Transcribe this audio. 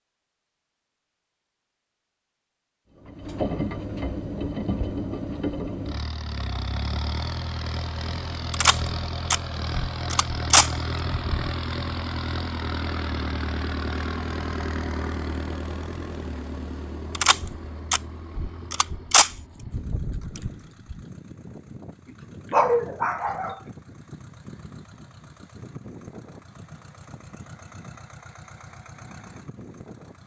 (no speech)